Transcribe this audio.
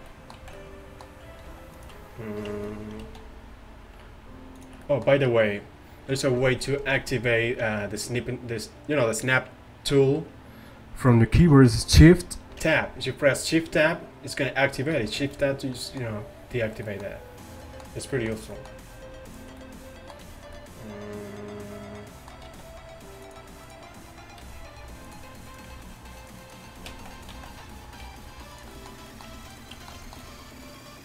Oh, by the way, there's a way to activate the snap tool from the keyboard. Shift tab. If you press Shift tab, it's gonna activate it. Shift tab to just, deactivate that. It's pretty useful.